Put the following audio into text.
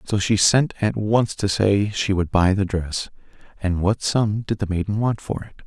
So she sent at once to say she would buy the dress. And what sum did the maiden want for it?